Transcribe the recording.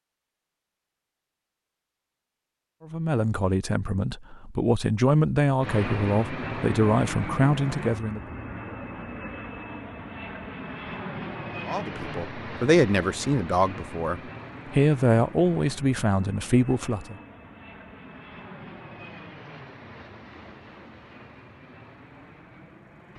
Of a melancholy temperament, but what enjoyment they are capable of, they derive from crowding together in the... All the people, for they had never seen a dog before. Here they are always to be found in a feeble flutter.